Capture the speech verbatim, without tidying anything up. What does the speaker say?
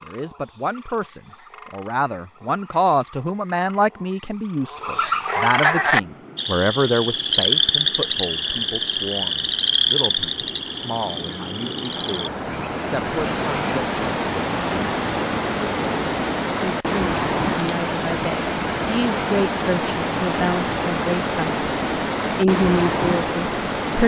There is but one person, or rather one cause, to whom a man like me can be useful, that of the king. Wherever there was space and foothold, people swarmed. Little people, small and minutely clear, except where the sunset broke They flee in the light of our day. These great virtues were bound for great vices: inhuman cruelty,